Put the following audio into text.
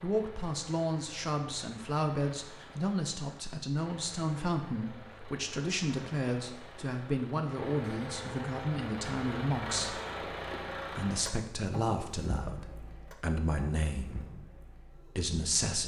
He walked past lawns, shrubs, and flower beds, and only stopped at an old stone fountain, which tradition declared to have been one of the ornaments of the garden in the time of the monks. And the spectre laughed aloud, and my name is Necessity.